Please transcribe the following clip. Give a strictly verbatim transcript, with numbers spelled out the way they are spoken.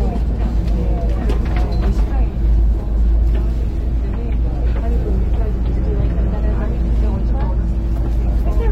(no speech)